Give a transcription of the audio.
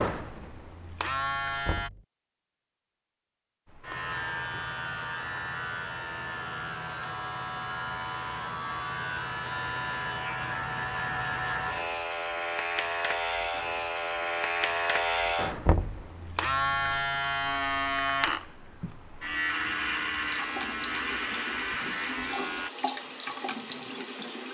(no speech)